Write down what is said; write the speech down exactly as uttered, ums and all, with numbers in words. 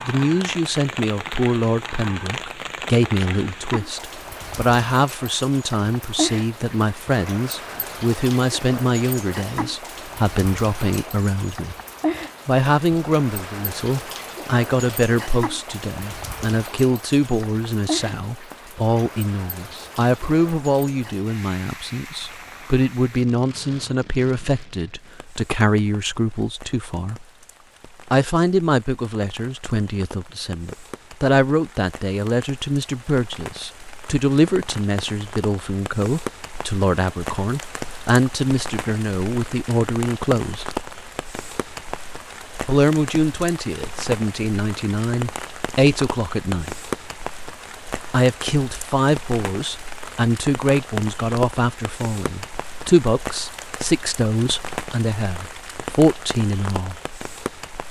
The news you sent me of poor Lord Pembroke gave me a little twist, but I have for some time perceived that my friends, with whom I spent my younger days, have been dropping around me. By having grumbled a little, I got a better post today, and have killed two boars and a sow, all enormous. I approve of all you do in my absence, but it would be nonsense and appear affected to carry your scruples too far. I find in my book of letters, twentieth of December, that I wrote that day a letter to Mister Burgess, to deliver to Messrs Biddulph and Co., to Lord Abercorn, and to Mister Gurnot with the order enclosed. Palermo, June twentieth, seventeen ninety-nine, eight o'clock at night. I have killed five boars, and two great ones got off after falling, two bucks, six does, and a hare, fourteen in all.